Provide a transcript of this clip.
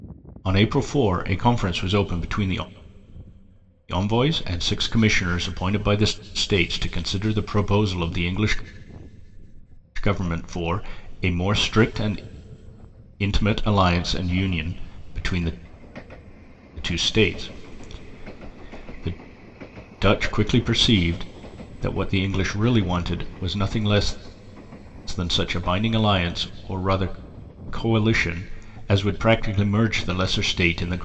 On April 4 a conference was opened between the envoys and 6 commissioners appointed by the States to consider the proposal of the English government for "a more strict and intimate alliance and union between the two states." The Dutch quickly perceived that what the English really wanted was nothing less than such a binding alliance, or rather coalition, as would practically merge the lesser state in the